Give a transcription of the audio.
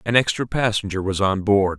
An extra passenger was on board.